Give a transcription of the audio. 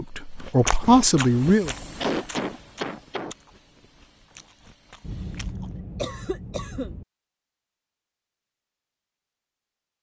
or possibly real.